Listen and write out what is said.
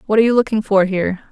What are you looking for here?